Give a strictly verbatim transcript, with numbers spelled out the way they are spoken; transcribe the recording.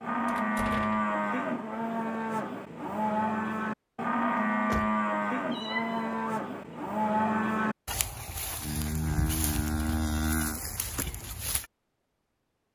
(no speech)